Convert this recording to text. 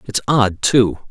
It's odd, too.